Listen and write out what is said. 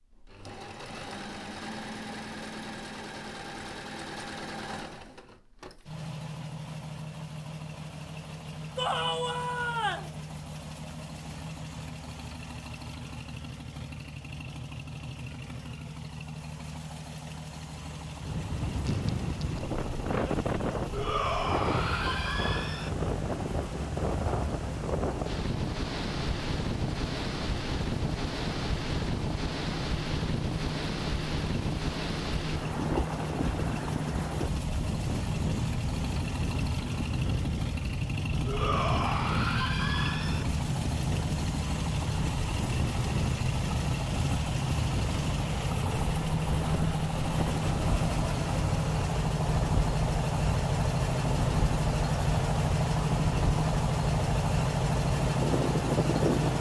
(no speech)